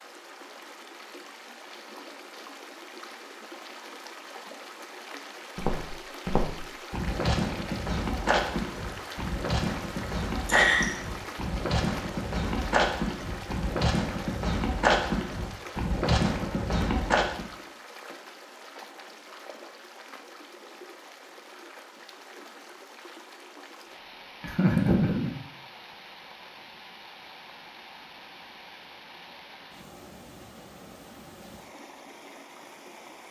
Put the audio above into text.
(no speech)